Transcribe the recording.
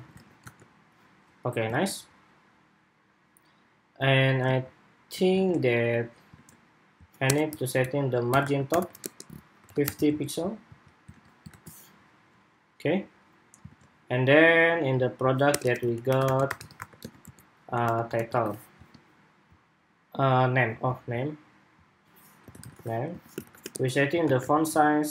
Okay, nice. And I think that I need to set in the margin top 50 pixel. Okay, and then in the product that we got title name, we set in the font size